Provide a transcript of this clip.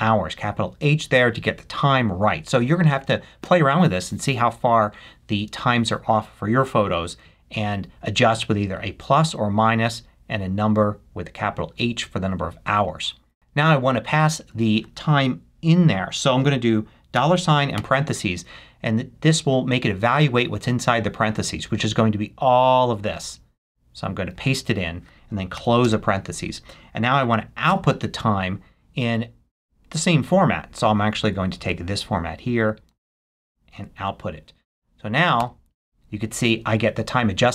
hours. Capital H there to get the time right. So you're going to have to play around with this and see how far the times are off for your photos and adjust with either a plus or minus and a number with a capital H for the number of hours. Now I want to pass the time in there. So I'm going to do $ and parentheses, and this will make it evaluate what's inside the parentheses, which is going to be all of this. So I'm going to paste it in and then close a parentheses. And now I want to output the time in the same format. So I'm actually going to take this format here and output it. So now you can see I get the time adjusted